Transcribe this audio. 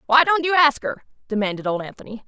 Why don't you ask her?" demanded old Anthony.